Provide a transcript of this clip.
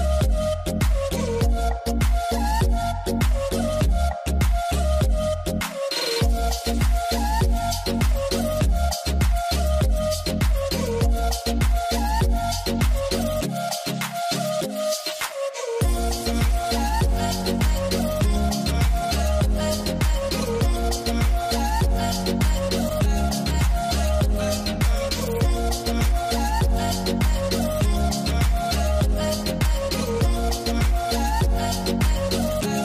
(no speech)